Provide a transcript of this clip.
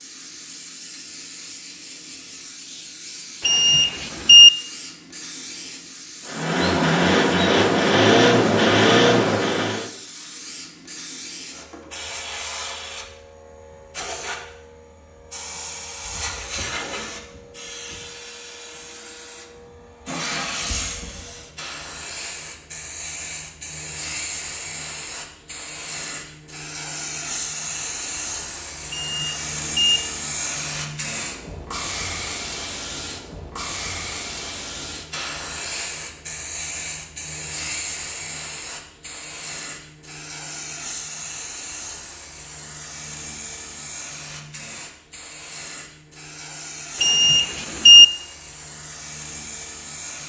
(no speech)